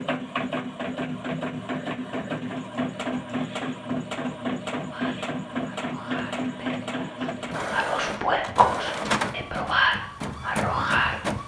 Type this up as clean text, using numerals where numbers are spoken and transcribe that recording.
puercos de probar arrojar